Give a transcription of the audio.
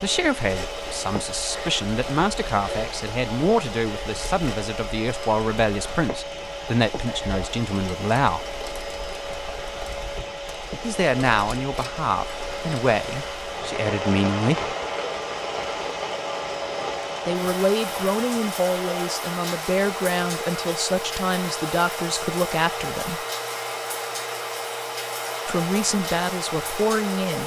The Sheriff had some suspicion that Master Carfax had more to do with the sudden visit of the erstwhile rebellious prince than that pinch-nosed gentleman would allow. "He's there now on your behalf, in a way," she added meaningly. They were laid groaning in hallways and on the bare ground until such time as the doctors could look after them. From recent battles were pouring in,